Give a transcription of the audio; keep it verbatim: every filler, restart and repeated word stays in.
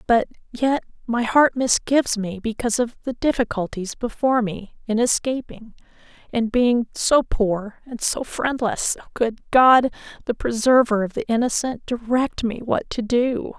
But yet my heart misgives me because of the difficulties before me in escaping, and being so poor and so friendless. Oh, good God, the preserver of the innocent, direct me what to do.